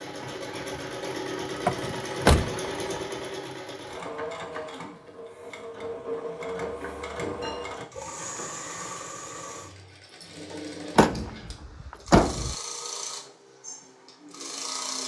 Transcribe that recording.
(no speech)